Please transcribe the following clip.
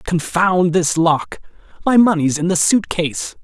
Confound this lock! My money's in the suitcase.